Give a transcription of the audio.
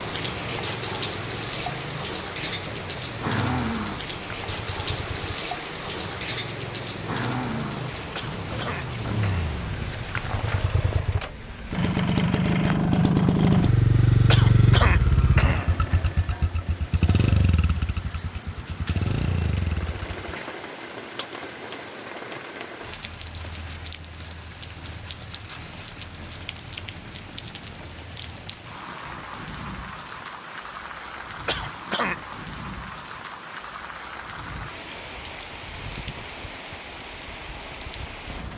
(no speech)